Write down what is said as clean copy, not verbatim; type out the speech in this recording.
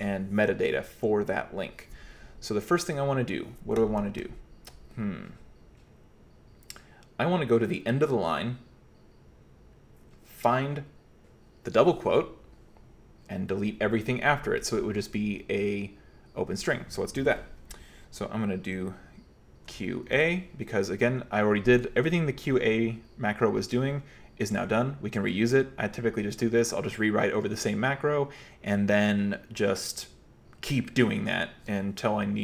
and metadata for that link. So the first thing I want to do, what do I want to do? I want to go to the end of the line, find the double quote, and delete everything after it. So it would just be a open string. So let's do that. So I'm going to do QA, because again, I already did everything the QA macro was doing is now done. We can reuse it. I typically just do this. I'll just rewrite over the same macro and then just keep doing that until I need